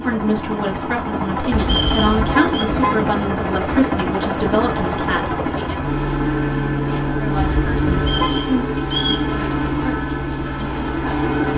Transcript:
Mr. Wood expresses an opinion that on account of the superabundance of electricity which is developed in the cat, the paralyzed persons instinct